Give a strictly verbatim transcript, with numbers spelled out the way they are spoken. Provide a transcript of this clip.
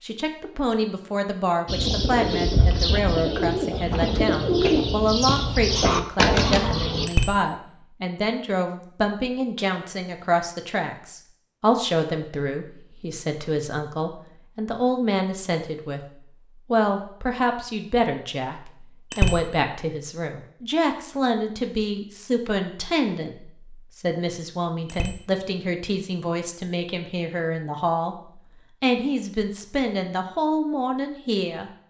She checked the pony before the bar which the flagman at the railroad crossing had let down, while a long freight train clattered deafeningly by, and then drove bumping and jouncing across the tracks. "I'll show them through," he said to his uncle; and the old man assented with, "Well, perhaps you'd better, Jack," and went back to his room. "Jack's learning to be superintendent," said Mrs. Wilmington, lifting her teasing voice to make him hear her in the hall, "and he's been spending the whole morning here."